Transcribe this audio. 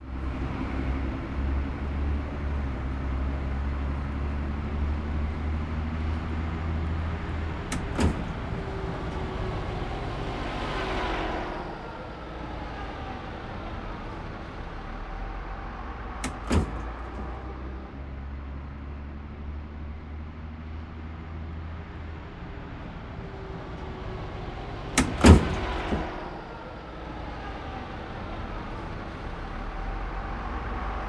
(no speech)